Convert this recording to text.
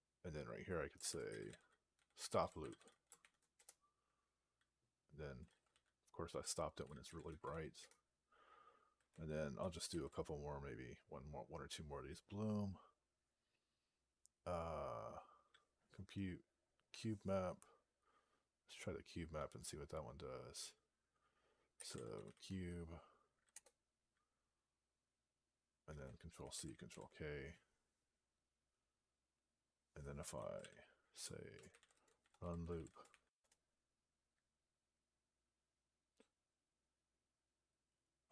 And then right here I could say stop loop. And then of course I stopped it when it's really bright. And then I'll just do a couple more, maybe one or two more of these. Bloom. Compute cube map. Let's try the cube map and see what that one does. So cube. And then Control C, Control K. And then if I say run loop.